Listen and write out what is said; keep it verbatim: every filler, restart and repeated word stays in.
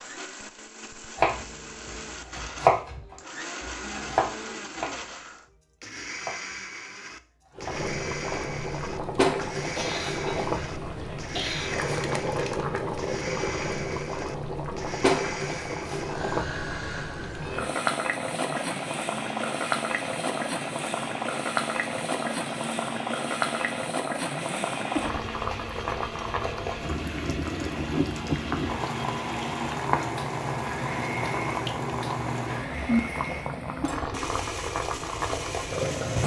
Mm-hmm.